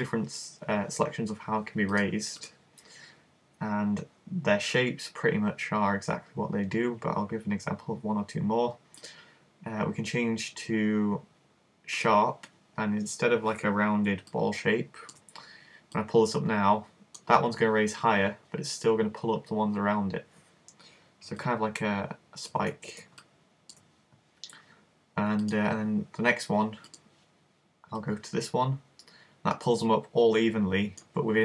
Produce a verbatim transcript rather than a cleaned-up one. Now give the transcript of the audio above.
different uh, selections of how it can be raised, and their shapes pretty much are exactly what they do, but I'll give an example of one or two more. Uh, we can change to sharp, and instead of like a rounded ball shape, when I pull this up now, that one's going to raise higher, but it's still going to pull up the ones around it. So kind of like a, a spike. And, uh, and then the next one, I'll go to this one. That pulls them up all evenly, but within